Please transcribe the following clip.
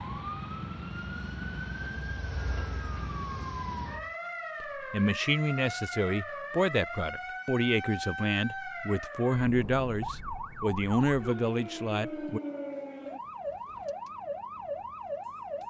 and machinery necessary for that product. 40 acres of land worth $400, or the owner of a village lot